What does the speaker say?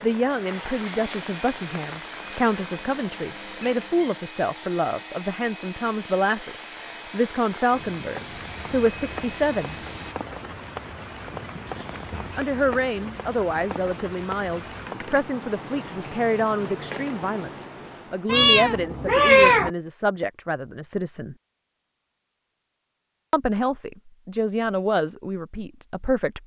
The young and pretty Duchess of Buckingham, Countess of Coventry, made a fool of herself for love of the handsome Thomas Bellasis, Viscount Falconberg, who was 67. Under her reign, otherwise relatively mild, pressing for the fleet was carried on with extreme violence, a gloomy evidence that the Englishman is a subject rather than a citizen. Plump and healthy, Josiana was, we repeat, a perfect